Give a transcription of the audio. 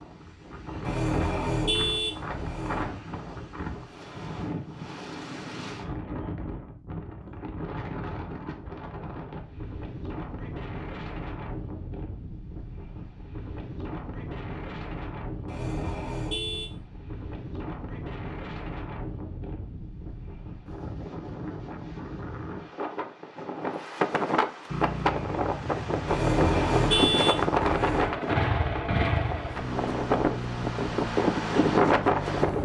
(no speech)